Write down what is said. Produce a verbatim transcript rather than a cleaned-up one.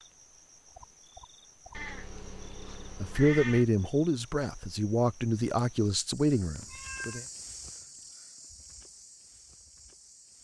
A fear that made him hold his breath as he walked into the oculist's waiting room.